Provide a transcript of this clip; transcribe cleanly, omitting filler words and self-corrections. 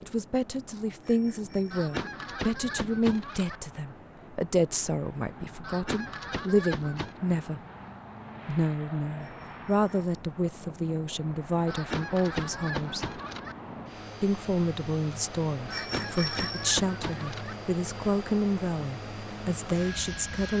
It was better to leave things as they were, better to remain dead to them. A dead sorrow might be forgotten, a living one never. No, rather let the width of the ocean divide her from all these horrors. Being formidable in the storm, for he would shelter her with his cloak and umbrella, as they should scuttle